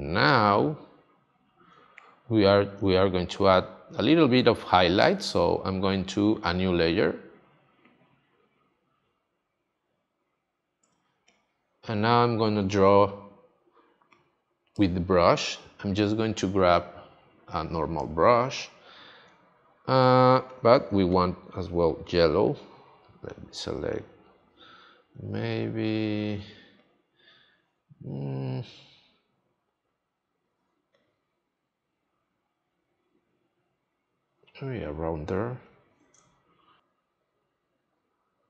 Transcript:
Now we are going to add a little bit of highlight, so I'm going to a new layer, and now I'm going to draw with the brush. I'm just going to grab a normal brush, but we want as well yellow. Let me select maybe maybe around there.